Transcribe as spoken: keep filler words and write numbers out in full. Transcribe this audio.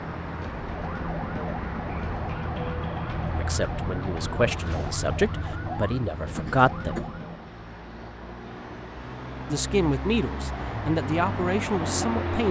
Except when he was questioned on the subject, but he never forgot them. The skin with needles, and that the operation was somewhat painful.